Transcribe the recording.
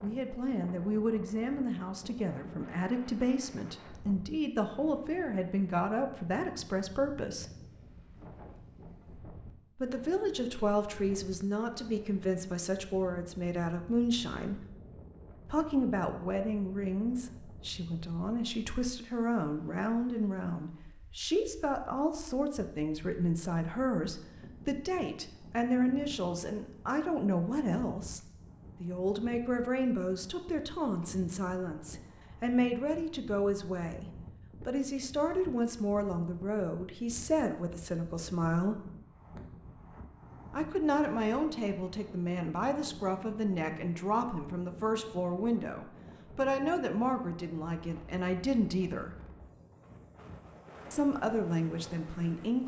We had planned that we would examine the house together from attic to basement. Indeed, the whole affair had been got up for that express purpose. But the Village of 12 Trees was not to be convinced by such words made out of moonshine. "Talking about wedding rings," she went on as she twisted her own round and round, "she's got all sorts of things written inside hers, the date and their initials and I don't know what else." The old maker of rainbows took their taunts in silence and made ready to go his way. But as he started once more along the road, he said with a cynical smile, "I could not at my own table take the man by the scruff of the neck and drop him from the first floor window, but I know that Margaret didn't like it, and I didn't either." Some other language than plain English